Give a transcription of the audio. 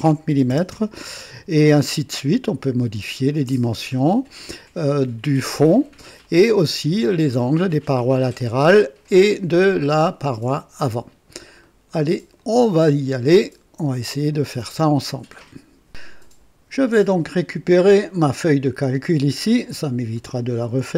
30 mm, et ainsi de suite. On peut modifier les dimensions du fond et aussi les angles des parois latérales et de la paroi avant. Allez, on va y aller, on va essayer de faire ça ensemble. Je vais donc récupérer ma feuille de calcul ici, ça m'évitera de la refaire.